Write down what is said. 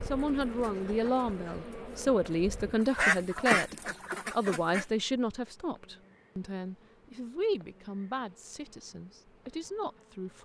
Someone had rung the alarm bell. So at least the conductor had declared. Otherwise they should not have stopped. And if we become bad citizens, it is not through